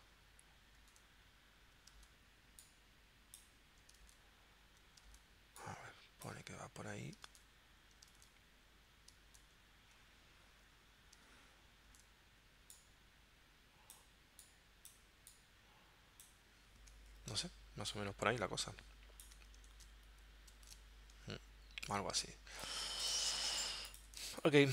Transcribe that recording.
A ver, pone que va por ahí. No sé, más o menos por ahí la cosa. Algo así. Ok.